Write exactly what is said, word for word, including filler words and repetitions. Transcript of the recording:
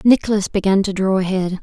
Nicholas began to draw ahead.